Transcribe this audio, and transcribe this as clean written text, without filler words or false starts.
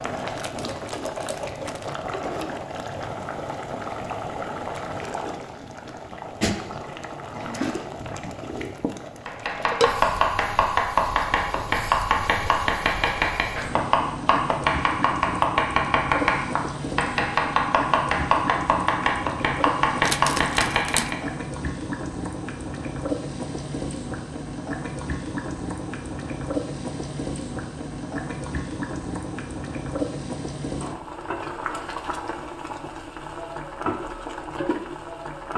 (no speech)